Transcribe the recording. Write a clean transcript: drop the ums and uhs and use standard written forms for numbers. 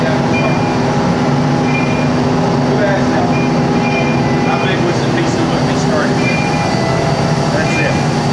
(no speech)